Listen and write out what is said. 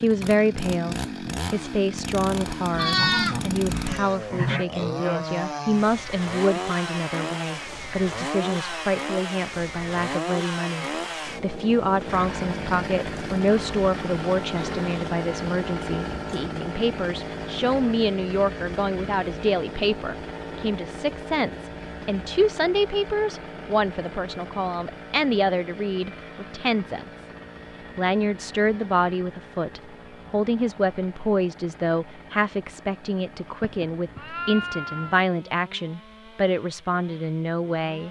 He was very pale, his face drawn with horror, and he was powerfully shaken with nausea. He must and would find another way, but his decision was frightfully hampered by lack of ready money. The few odd francs in his pocket were no store for the war chest demanded by this emergency. The evening papers, show me a New Yorker going without his daily paper, came to 6 cents, and 2 Sunday papers, one for the personal column and the other to read, were 10 cents. Lanyard stirred the body with a foot, holding his weapon poised as though half expecting it to quicken with instant and violent action, but it responded in no way.